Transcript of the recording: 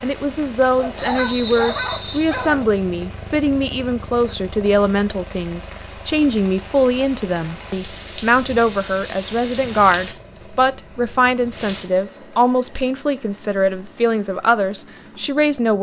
and it was as though this energy were reassembling me, fitting me even closer to the elemental things, changing me fully into them. Mounted over her as resident guard, but, refined and sensitive, almost painfully considerate of the feelings of others, she raised no